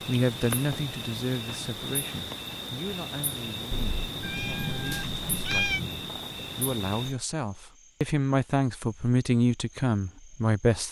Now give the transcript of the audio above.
We have done nothing to deserve this separation. You are not angry with me. You allow yourself. Give him my thanks for permitting you to come. My best